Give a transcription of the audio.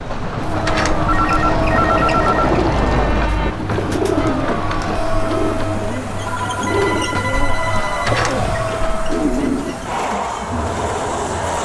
(no speech)